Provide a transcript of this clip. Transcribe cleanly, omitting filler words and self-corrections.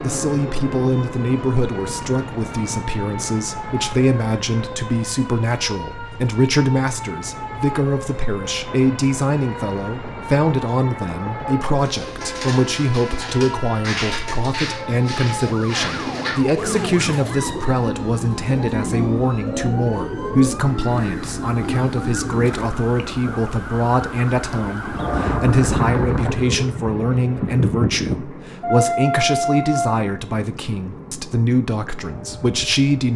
The silly people in the neighborhood were struck with these appearances, which they imagined to be supernatural, and Richard Masters, vicar of the parish, a designing fellow, founded on them a project from which he hoped to acquire both profit and consideration. The execution of this prelate was intended as a warning to more, whose compliance, on account of his great authority both abroad and at home, and his high reputation for learning and virtue, was anxiously desired by the king, the new doctrines which she